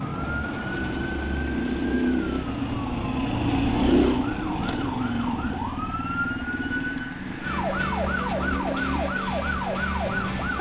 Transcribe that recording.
(no speech)